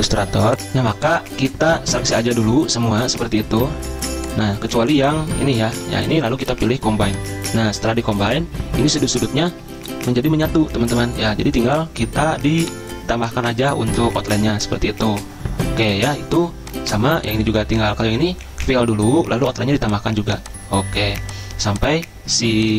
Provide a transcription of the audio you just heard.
Illustrator. Nah, maka kita seleksi aja dulu semua seperti itu. Nah, kecuali yang ini ya. Ya, ini lalu kita pilih combine. Nah, setelah di combine, ini sudut-sudutnya menjadi menyatu, teman-teman. Ya, jadi tinggal kita ditambahkan aja untuk outline-nya seperti itu. Oke ya, itu sama. Yang ini juga tinggal, kalau yang ini fill dulu lalu outline-nya ditambahkan juga. Oke, sampai si